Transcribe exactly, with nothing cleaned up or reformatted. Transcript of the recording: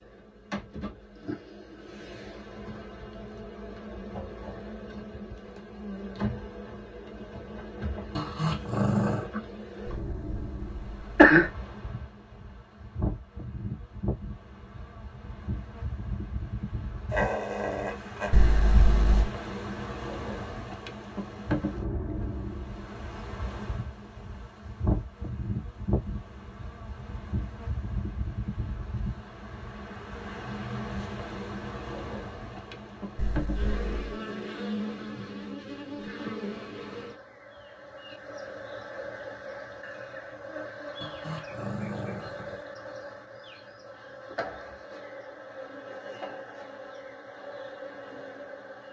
(no speech)